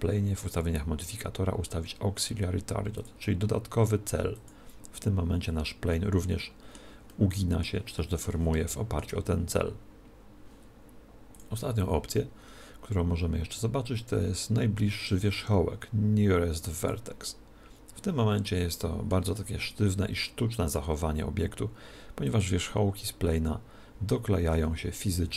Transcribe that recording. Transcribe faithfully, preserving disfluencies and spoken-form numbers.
plane'ie w ustawieniach modyfikatora ustawić auxiliary target, czyli dodatkowy cel. W tym momencie nasz plane również ugina się, czy też deformuje w oparciu o ten cel. Ostatnią opcję, którą możemy jeszcze zobaczyć, to jest najbliższy wierzchołek, nearest vertex. W tym momencie jest to bardzo takie sztywne i sztuczne zachowanie obiektu, ponieważ wierzchołki z plane'a doklejają się fizycznie